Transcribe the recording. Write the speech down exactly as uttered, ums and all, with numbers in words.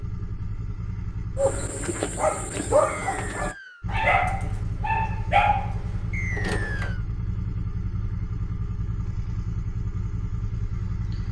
(no speech)